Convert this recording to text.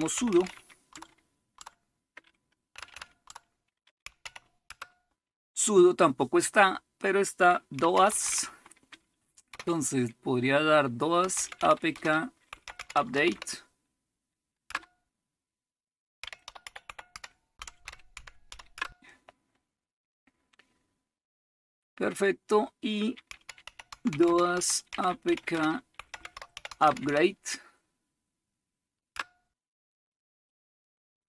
sudo tampoco está, pero está DOAS. Entonces podría dar DOAS APK update. Perfecto. Y DOAS APK upgrade.